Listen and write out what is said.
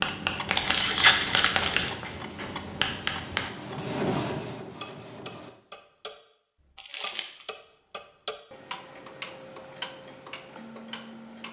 (no speech)